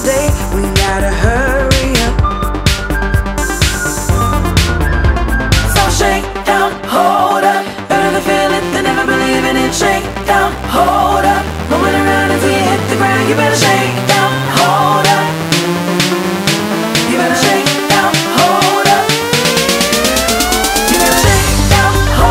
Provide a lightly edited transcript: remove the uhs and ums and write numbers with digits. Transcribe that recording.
day, we gotta hurry up. So shake down, hold up, better to feel it than never believing it. Shake down, hold up, moving around until you hit the ground. You better shake down, hold up. You better shake down, hold up.